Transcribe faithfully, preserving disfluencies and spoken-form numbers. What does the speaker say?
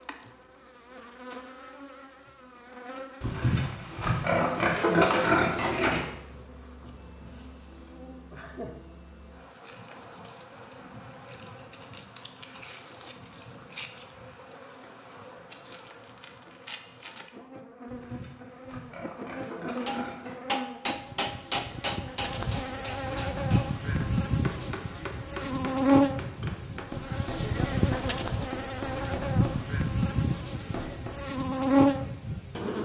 (no speech)